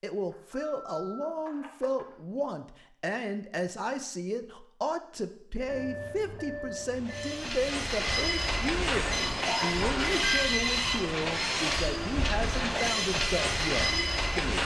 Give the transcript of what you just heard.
It will fill a long-felt want and, as I see it, ought to pay 50% dividends the first year. The only trouble with Hero is that he hasn't found himself yet.